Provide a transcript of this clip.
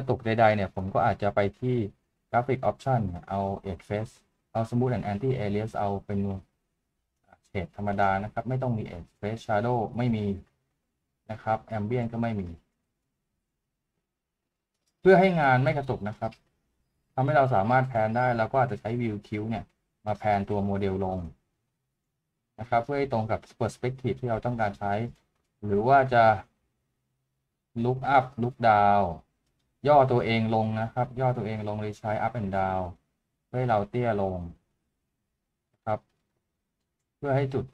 ตุกใดๆเนี่ยผมก็อาจจะไปที่ Graphic Option เอา Edge Face เอา Smooth and Anti Alias เอาเป็นเฉดธรรมดานะครับไม่ต้องมี Edge Face Shadow ไม่มีนะครับ Ambient ก็ไม่มีเพื่อให้งานไม่กระตุกนะครับทำให้เราสามารถแพนได้เราก็อาจจะใช้ View Q เนี่ยมาแพนตัวโมเดลลงนะครับเพื่อให้ตรงกับ Perspective ที่เราต้องการใช้หรือว่าจะ Look Up Look Down ย่อตัวเองลงนะครับย่อตัวเองลงเลยใช้ Up and Down เพื่อให้เราเตี้ยลงครับเพื่อให้จุด